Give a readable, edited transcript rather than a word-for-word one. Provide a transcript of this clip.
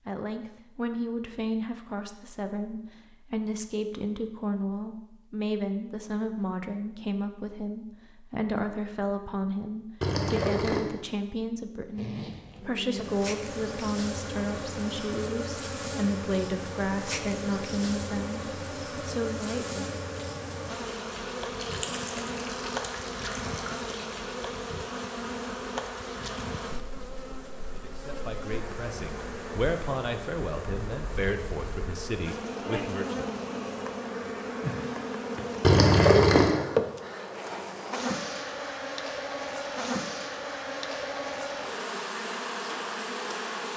At length, when he would fain have crossed the Severn, and escaped into Cornwall, Mabon, the son of Modron, came up with him, and Arthur fell upon him, together with the champions of Britain. Precious gold was upon the stirrups and shoes, and the blade of grass bent not in the ground, so light was it. Except by great pressing, whereupon I farewelled him, and fared forth from his city with merchants.